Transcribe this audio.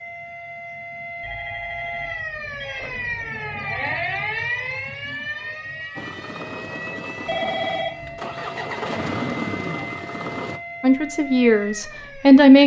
Hundreds of years, and I make